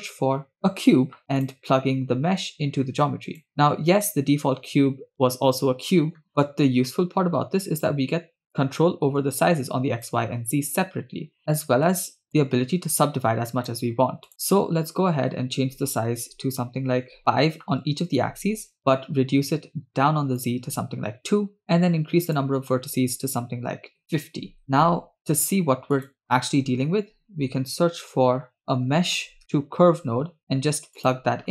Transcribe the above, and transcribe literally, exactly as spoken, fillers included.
for a cube and plugging the mesh into the geometry. Now, yes, the default cube was also a cube, but the useful part about this is that we get control over the sizes on the X, Y, and Z separately, as well as the ability to subdivide as much as we want. So let's go ahead and change the size to something like five on each of the axes, but reduce it down on the Z to something like two, and then increase the number of vertices to something like fifty. Now, to see what we're actually dealing with, we can search for a mesh to curve node and just plug that in.